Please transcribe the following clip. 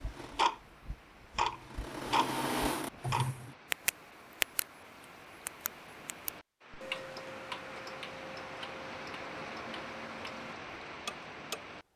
(no speech)